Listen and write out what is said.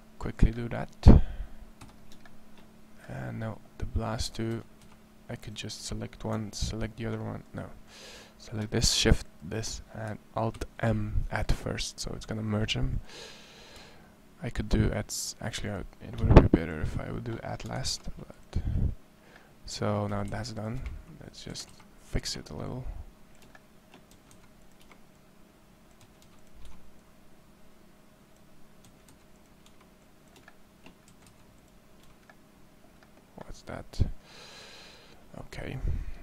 quickly do that. And no, the blast 2, I could just select one, select the other one. No, select this, shift this, and Alt M at first, so it's gonna merge them. I could do actually it would be better if I would do at last, but so now that's done. Let's just fix it a little. What's that? Okay.